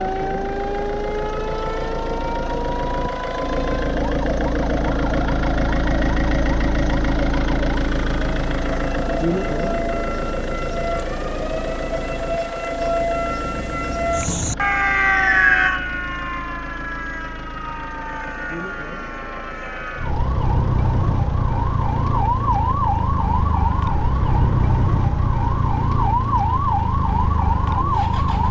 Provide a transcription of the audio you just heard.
(no speech)